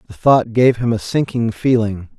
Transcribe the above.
The thought gave him a sinking feeling.